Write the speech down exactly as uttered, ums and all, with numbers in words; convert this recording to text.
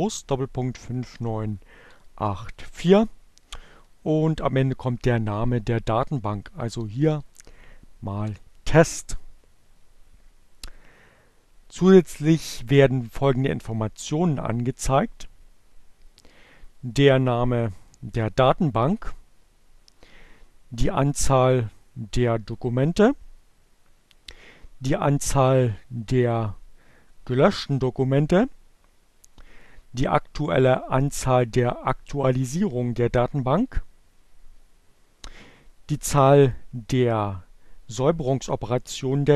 Doppelpunkt fünf neun acht vier und am Ende kommt der Name der Datenbank, also hier mal Test. Zusätzlich werden folgende Informationen angezeigt: der Name der Datenbank, die Anzahl der Dokumente, die Anzahl der gelöschten Dokumente, die aktuelle Anzahl der Aktualisierung der Datenbank, die Zahl der Säuberungsoperationen der